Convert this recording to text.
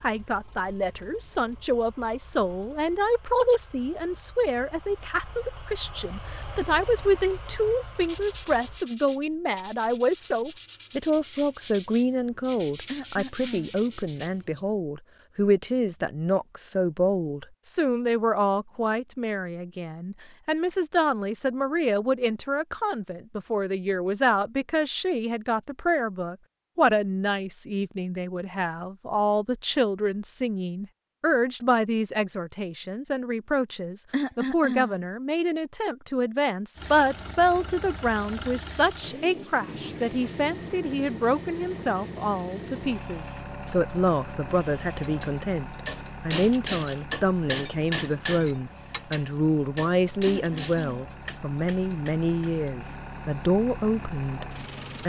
I got thy letters, Sancho of my soul, and I promise thee and swear as a Catholic Christian that I was within 2 fingers' breadth of going mad, I was so. Little frog so green and cold, I prithee open and behold who it is that knocks so bold. Soon they were all quite merry again, and Mrs. Darnley said Maria would enter a convent before the year was out because she had got the prayer book. What a nice evening they would have, all the children singing. Urged by these exhortations and reproaches, the poor governor made an attempt to advance, but fell to the ground with such a crash that he fancied he had broken himself all to pieces. So at last the brothers had to be content, and in time Dummling came to the throne, and ruled wisely and well for many, many years. The door opened,